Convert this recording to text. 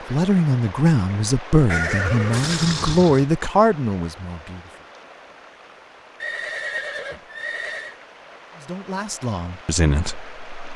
Fluttering on the ground was a bird that he modeled in glory. The cardinal was more beautiful. Don't last long. In it.